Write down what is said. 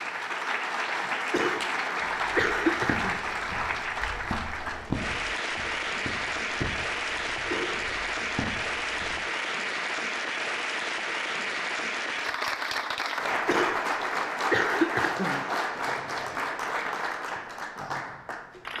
(no speech)